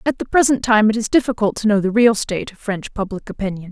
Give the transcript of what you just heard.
At the present time, it is difficult to know the real state of French public opinion.